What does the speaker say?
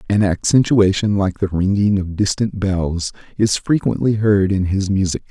An accentuation like the ringing of distant bells is frequently heard in his music.